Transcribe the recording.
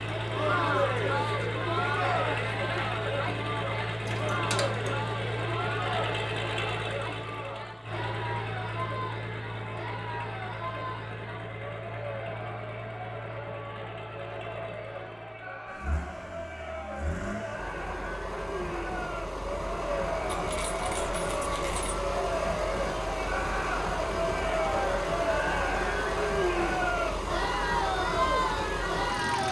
(no speech)